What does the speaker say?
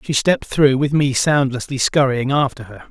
She stepped through with me soundlessly scurrying after her.